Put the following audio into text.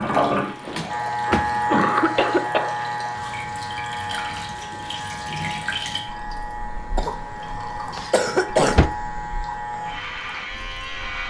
(no speech)